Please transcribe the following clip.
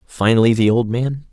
Finally, the old man